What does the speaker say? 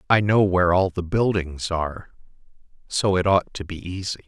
I know where all the buildings are, so it ought to be easy.